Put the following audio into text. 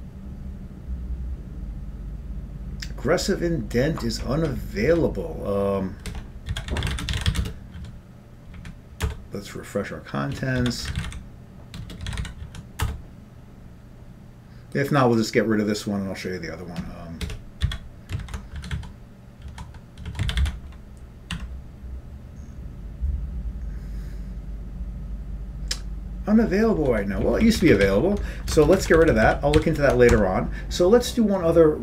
Aggressive Indent is unavailable. Let's refresh our contents. If not, we'll just get rid of this one and I'll show you the other one. Unavailable right now. Well, it used to be available, so let's get rid of that. I'll look into that later on. So let's do one other